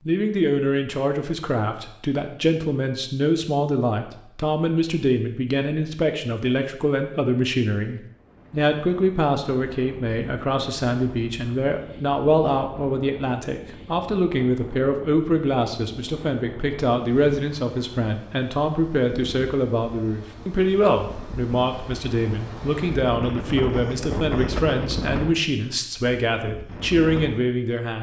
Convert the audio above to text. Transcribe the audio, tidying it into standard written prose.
Leaving the owner in charge of his craft, to that gentleman's no small delight, Tom and Mr. Damon began an inspection of the electrical and other machinery. They had quickly passed over Cape May, across the sandy beach, and were now well out over the Atlantic. After looking with a pair of opera glasses, Mr. Fenwick picked out the residence of his friend, and Tom prepared to circle about the roof. "Pretty well," remarked Mr. Damon, looking down on the field where Mr. Fenwick's friends and the machinists were gathered, cheering and waving their hats.